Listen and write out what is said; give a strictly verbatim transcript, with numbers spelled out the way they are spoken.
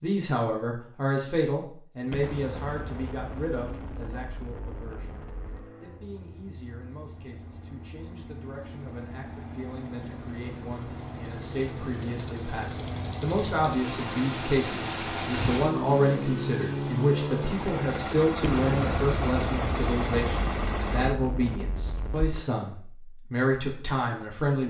These, however, are as fatal and may be as hard to be got rid of as actual aversion. It being easier in most cases to change the direction of an active feeling than to create one in a state previously passive. The most obvious of these cases is the one already considered, in which the people have still to learn the first lesson of civilization, that of obedience. Boy's son. Mary took time and a friendly